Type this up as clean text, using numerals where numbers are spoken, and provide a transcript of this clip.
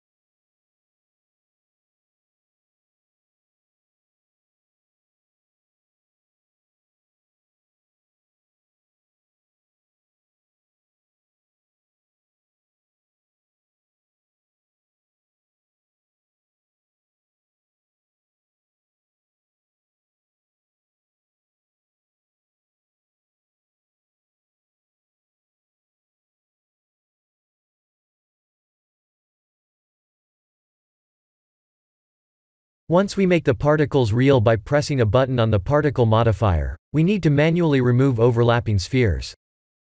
Once we make the particles real by pressing a button on the particle modifier, we need to manually remove overlapping spheres.